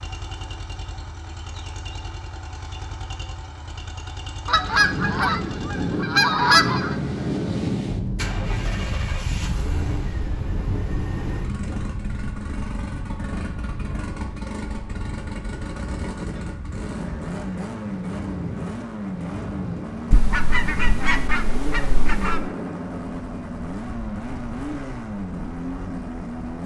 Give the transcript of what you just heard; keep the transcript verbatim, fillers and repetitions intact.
(no speech)